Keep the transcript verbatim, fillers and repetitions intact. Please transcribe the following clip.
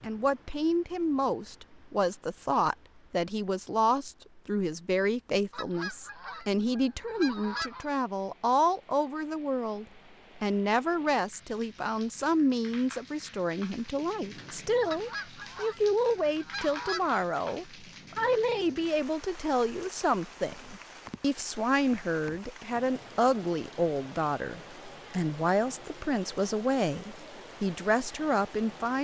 And what pained him most was the thought that he was lost through his very faithfulness, and he determined to travel all over the world and never rest till he found some means of restoring him to life. Still, if you will wait till tomorrow, I may be able to tell you something. Chief Swineherd had an ugly old daughter, and whilst the prince was away, he dressed her up in fine